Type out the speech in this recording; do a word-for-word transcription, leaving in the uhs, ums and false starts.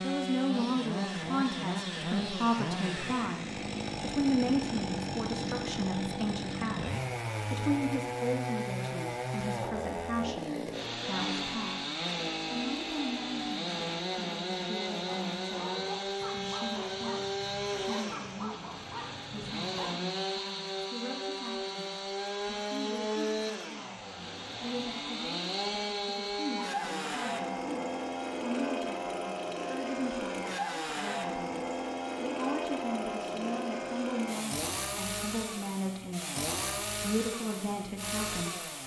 There was no longer a contest between poverty and crime, between the maintenance or destruction of his ancient habits, between his old convictions and his present passions. That was past. Beautiful event had happened.